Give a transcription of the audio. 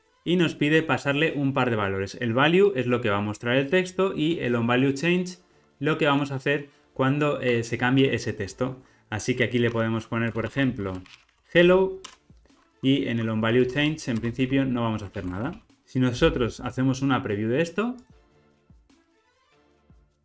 y nos pide pasarle un par de valores. El value es lo que va a mostrar el texto y el onValueChange lo que vamos a hacer cuando se cambie ese texto. Así que aquí le podemos poner, por ejemplo, hello, y en el onValueChange en principio no vamos a hacer nada. Si nosotros hacemos una preview de esto,